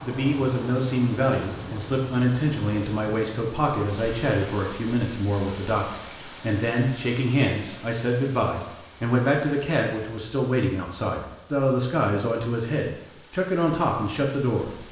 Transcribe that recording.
The bee was of no seeming value and slipped unintentionally into my waistcoat pocket as I chatted for a few minutes more with the doctor. And then, shaking hands, I said goodbye and went back to the cab which was still waiting outside. Out of the skies onto his head, chuck it on top and shut the door.